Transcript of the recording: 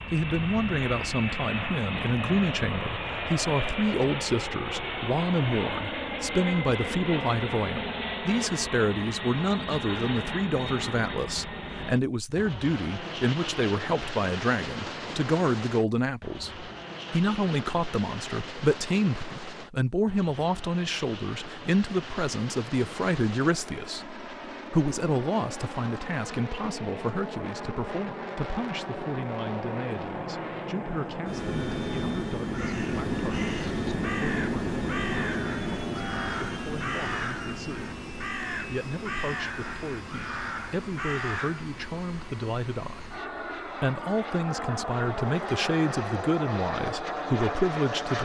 He had been wandering about some time when, in a gloomy chamber, he saw 3 old sisters, wan and worn, spinning by the feeble light of a lamp. These Hesperides were none other than the 3 daughters of Atlas, and it was their duty, in which they were helped by a dragon, to guard the golden apples. He not only caught the monster, but tamed him, and bore him aloft on his shoulders into the presence of the affrighted Eurystheus, who was at a loss to find a task impossible for Hercules to perform. To punish the 49 Danaides, Jupiter cast them into the outer darkness of black Tartarus, pouring water into the sea. Yet never parched with torrid heat, everywhere their verdure charmed the delighted eye. And all things conspired to make the shades of the good and wise, who were privileged to